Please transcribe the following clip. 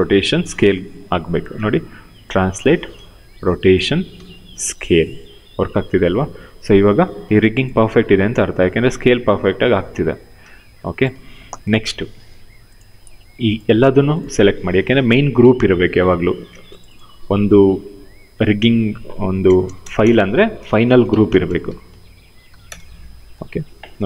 Rotation scale ಆಗಬೇಕು ನೋಡಿ. Translate rotation scale work ಆಗ್ತಿದೆ ಅಲ್ವಾ. ಸೊ ಇವಾಗ ಈ ರಿಗ್ಗಿಂಗ್ ಪರ್ಫೆಕ್ಟ್ ಇದೆ ಅಂತ ಅರ್ಥ, ಯಾಕೆಂದರೆ ಸ್ಕೇಲ್ ಪರ್ಫೆಕ್ಟಾಗಿ ಆಗ್ತಿದೆ. ಓಕೆ, ನೆಕ್ಸ್ಟು ಈ ಎಲ್ಲದನ್ನು ಸೆಲೆಕ್ಟ್ ಮಾಡಿ, ಯಾಕೆಂದರೆ ಮೈನ್ ಗ್ರೂಪ್ ಇರಬೇಕು ಯಾವಾಗಲೂ. ಒಂದು ರಿಗ್ಗಿಂಗ್ ಒಂದು ಫೈಲ್ ಅಂದರೆ ಫೈನಲ್ ಗ್ರೂಪ್ ಇರಬೇಕು. ಓಕೆ,